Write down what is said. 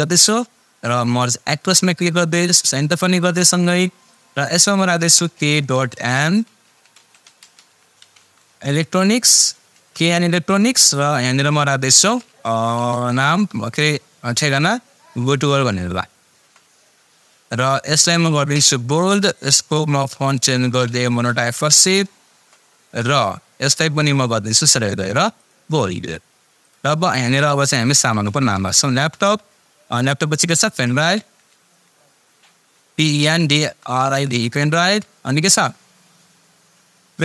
गर्दैछु र म एक्ट्रेस मा क्लिक गर्दैछु सेन्टर पनि गर्दै सँगै र यसमा म राख्दैछु k.m इलेक्ट्रोनिक्स KN इलेक्ट्रोनिक्स र यहाँनिर म राख्दैछु नाम के ठेगाना गोटुगर भनेर ल र यसलाई म गर्दैछु बोल्ड यसको म फन्ट चेन्ज गर्दै मोनोटाइप र यसलाई पनि म गर्दैछु सेलेक्ट गरेर बोल्ड र अब यहाँनिर अब चाहिँ हामी सामानको नाम राख्छौँ ल्यापटप पछि के छ pen drive PENDRIVE pen drive अनि के छ